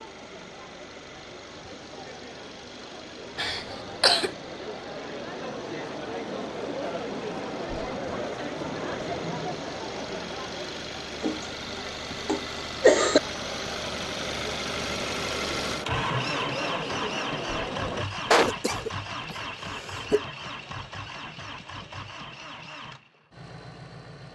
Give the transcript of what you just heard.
(no speech)